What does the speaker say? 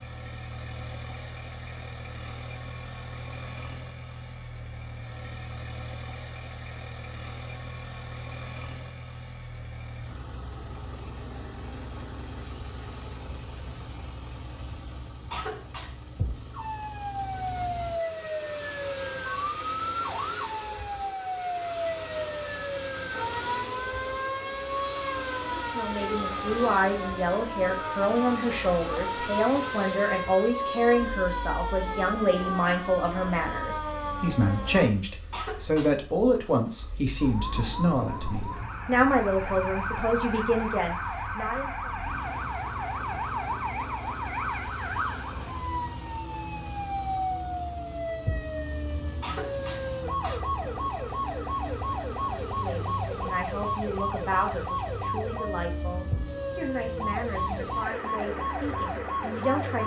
Lady with blue eyes and yellow hair curling on her shoulders, pale and slender and always carrying herself like a young lady mindful of her manners. His manner changed, so that all at once he seemed to snarl at me. Now, my little pilgrim, suppose you begin again. Can I help you look about her, which was truly delightful? Your nice manners and refined ways of speaking, and you don't try